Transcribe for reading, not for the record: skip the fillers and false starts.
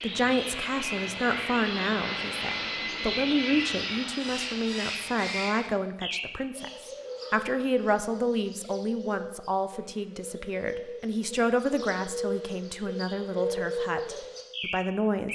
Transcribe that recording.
"The giant's castle is not far now," he said. "But when we reach it, you two must remain outside while I go and fetch the princess." After he had rustled the leaves only once, all fatigue disappeared, and he strode over the grass till he came to another little turf hut. By the noise,